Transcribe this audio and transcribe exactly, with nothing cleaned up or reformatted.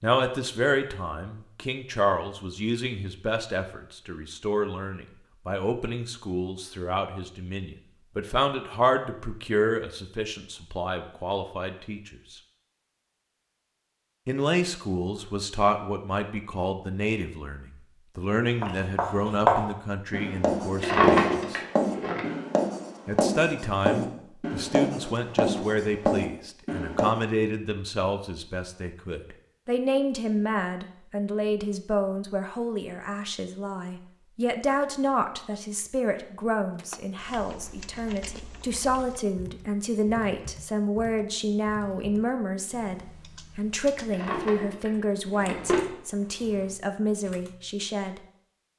Now at this very time, King Charles was using his best efforts to restore learning by opening schools throughout his dominion, but found it hard to procure a sufficient supply of qualified teachers. In lay schools was taught what might be called the native learning, the learning that had grown up in the country in the course of ages. At study time, the students went just where they pleased and accommodated themselves as best they could. They named him mad, and laid his bones where holier ashes lie. Yet doubt not that his spirit groans in hell's eternity. To solitude and to the night some words she now in murmurs said, and trickling through her fingers white some tears of misery she shed.